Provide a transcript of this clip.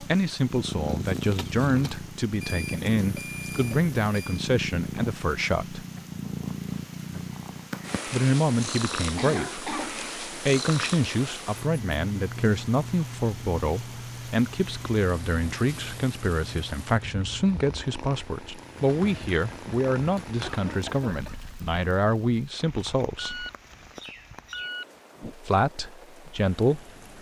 Any simple soul that just yearned to be taken in could bring down a concession at the first shot. But in a moment he became grave. A conscientious, upright man that cares nothing for Bodo and keeps clear of their intrigues, conspiracies and factions soon gets his passports. But we here, we are not this country's government, neither are we simple souls. Flat, gentle,